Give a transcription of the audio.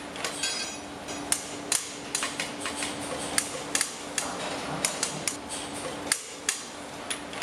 (no speech)